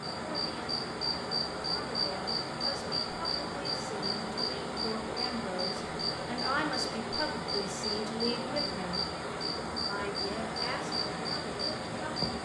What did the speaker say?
Publicly seen to leave with him. My dear, ask